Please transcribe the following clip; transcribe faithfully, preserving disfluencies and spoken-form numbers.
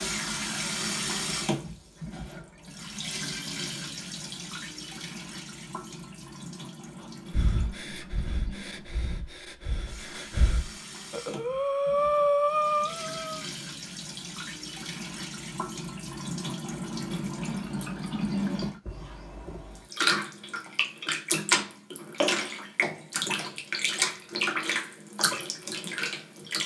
(no speech)